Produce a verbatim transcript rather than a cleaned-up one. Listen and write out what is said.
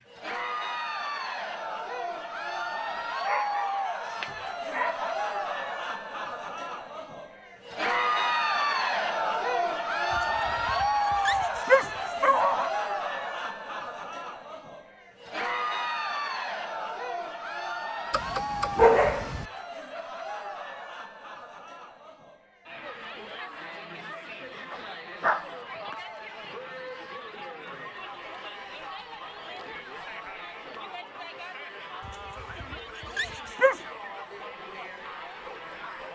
(no speech)